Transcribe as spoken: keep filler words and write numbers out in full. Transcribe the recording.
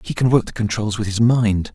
He can work the controls with his mind.